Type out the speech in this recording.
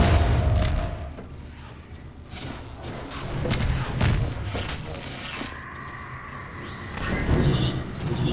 (no speech)